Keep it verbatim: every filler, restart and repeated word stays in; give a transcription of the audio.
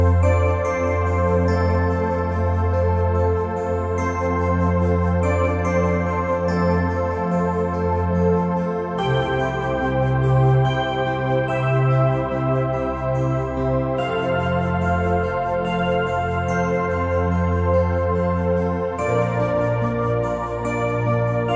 (no speech)